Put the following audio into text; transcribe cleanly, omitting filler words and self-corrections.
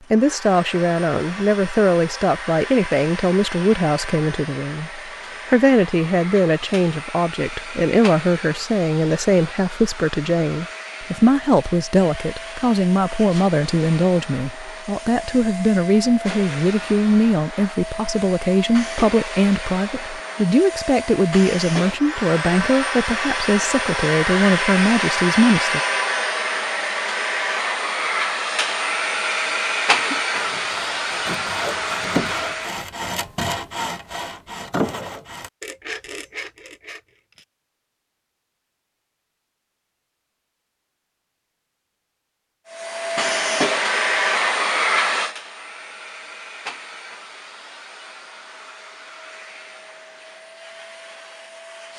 In this style she ran on, never thoroughly stopped by anything till Mr. Woodhouse came into the room. Her vanity had then a change of object, and Emma heard her saying in the same half-whisper to Jane, "If my health was delicate, causing my poor mother to indulge me, ought that to have been a reason for his ridiculing me on every possible occasion, public and private? Did you expect it would be as a merchant or a banker, or perhaps as secretary to one of Her Majesty's ministers?"